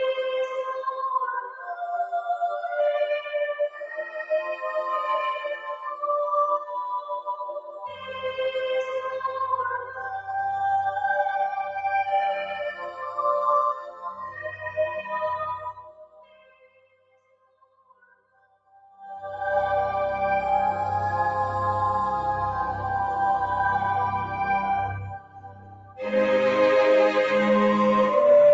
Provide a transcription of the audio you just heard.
(no speech)